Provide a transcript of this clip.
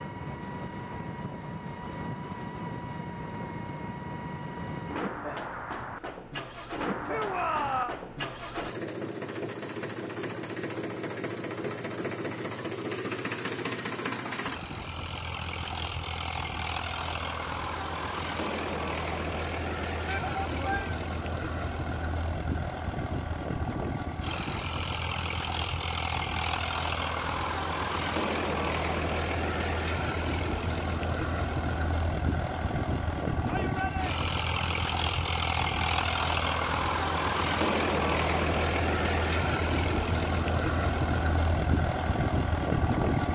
(no speech)